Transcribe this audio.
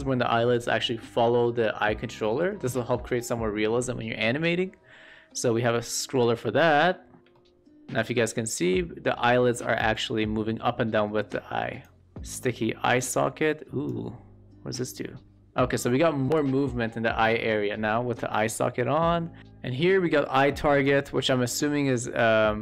when the eyelids actually follow the eye controller. This will help create some more realism when you're animating. So we have a scroller for that. Now if you guys can see, the eyelids are actually moving up and down with the eye. Sticky eye socket. Ooh, what does this do? Okay, so we got more movement in the eye area now with the eye socket on. And here we got eye target, which I'm assuming is